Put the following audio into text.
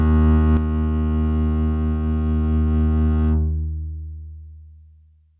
(no speech)